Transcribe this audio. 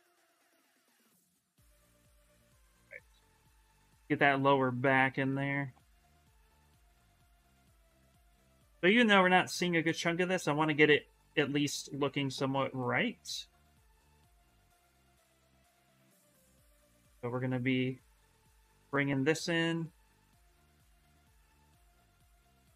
Get that lower back in there. But even though we're not seeing a good chunk of this, I want to get it at least looking somewhat right. So we're going to be bringing this in.